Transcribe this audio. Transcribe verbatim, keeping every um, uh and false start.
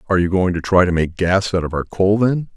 Are you going to try to make gas out of our coal then?